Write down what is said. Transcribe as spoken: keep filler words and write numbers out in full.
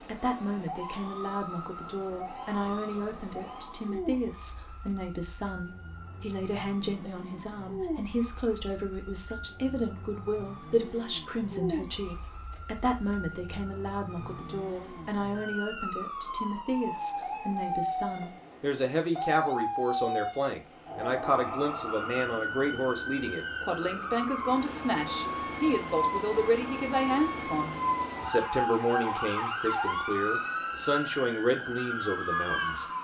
At that moment there came a loud knock at the door, and I only opened it to Timotheus, a neighbour's son. He laid a hand gently on his arm, and his closed over it with such evident goodwill that a blush crimsoned her cheek. At that moment there came a loud knock at the door, and I only opened it to Timotheus, a neighbour's son. There's a heavy cavalry force on their flank, and I caught a glimpse of a man on a great horse leading it. Quodlingbasbank has gone to smash. He is bolted with all the ready he could lay hands upon. The September morning came, crisp and clear, the sun showing red gleams over the mountains.